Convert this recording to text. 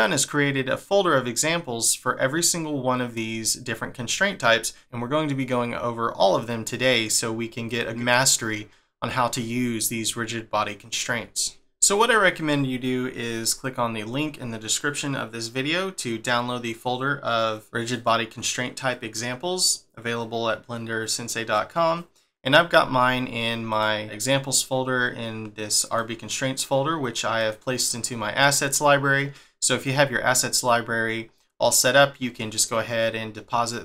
Is created a folder of examples for every single one of these different constraint types, and we're going to be going over all of them today so we can get a mastery on how to use these rigid body constraints. So what I recommend you do is click on the link in the description of this video to download the folder of rigid body constraint type examples available at blendersensei.com. And I've got mine in my examples folder in this RB constraints folder, which I have placed into my assets library. So if you have your assets library all set up, you can just go ahead and deposit